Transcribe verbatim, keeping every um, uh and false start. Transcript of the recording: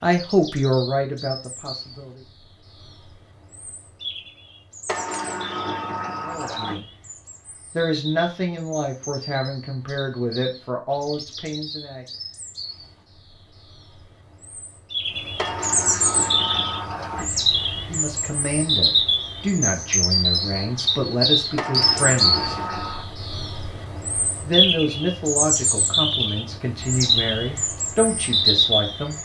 I hope you're right about the possibility. There is nothing in life worth having compared with it for all its pains and agonies. You must command it. Do not join their ranks, but let us be good friends. Then those mythological compliments, continued Mary. Don't you dislike them?